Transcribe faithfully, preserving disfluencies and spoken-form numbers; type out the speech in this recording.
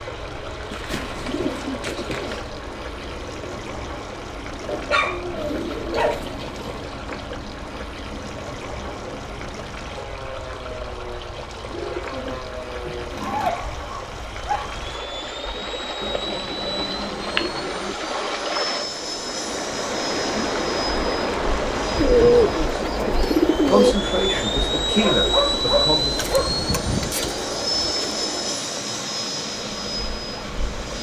Concentration is the keynote of conversation.